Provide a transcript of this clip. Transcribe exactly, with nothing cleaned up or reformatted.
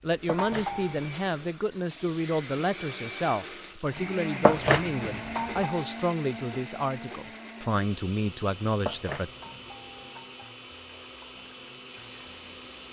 Let your Majesty then have the goodness to read all the letters yourself, particularly those from England. I hold strongly to this article. Trying to me to acknowledge the fact